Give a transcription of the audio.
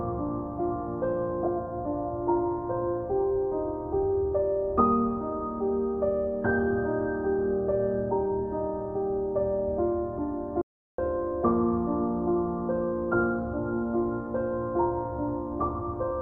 (no speech)